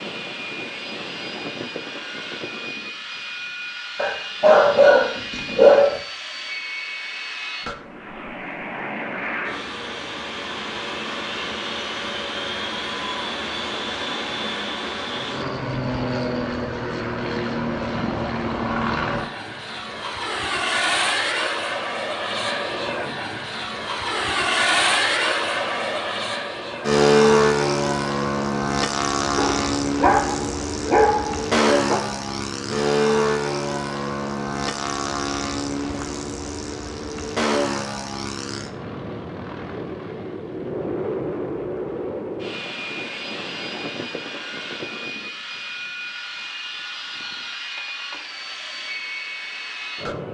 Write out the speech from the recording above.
(no speech)